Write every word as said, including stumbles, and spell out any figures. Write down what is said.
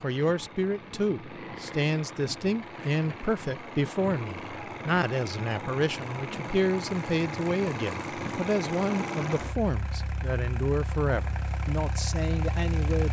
For your spirit too stands distinct and perfect before me, not as an apparition which appears and fades away again, but as one of the forms that endure forever. Not saying any word